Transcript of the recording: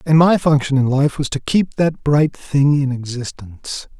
And my function in life was to keep that bright thing in existence.